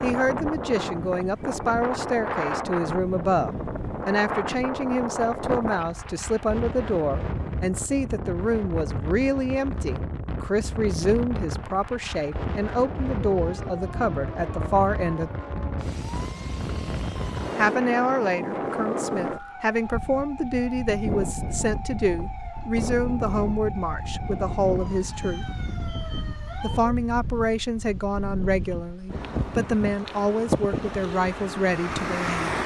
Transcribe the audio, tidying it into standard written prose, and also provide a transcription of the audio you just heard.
he heard the magician going up the spiral staircase to his room above, and after changing himself to a mouse to slip under the door and see that the room was really empty, Chris resumed his proper shape and opened the doors of the cupboard at the far end of. Half an hour later, Colonel Smith, having performed the duty that he was sent to do, resumed the homeward march with the whole of his troop. The farming operations had gone on regularly, but the men always worked with their rifles ready to their hand.